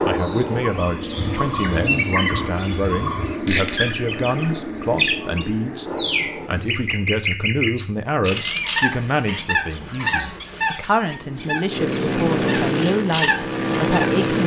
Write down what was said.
I have with me about 20 men who understand rowing. We have plenty of guns, cloth, and beads, and if we can get a canoe from the Arabs, we can manage the thing easy. The current and malicious report of her low life, of her ignorance